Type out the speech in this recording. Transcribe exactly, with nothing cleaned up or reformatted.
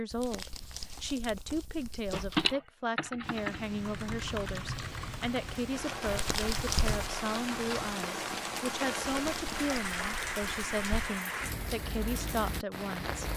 years old. She had two pigtails of thick flaxen hair hanging over her shoulders, and at Katie's approach raised a pair of solemn blue eyes, which had so much appeal in them, though she said nothing, that Katie stopped at once.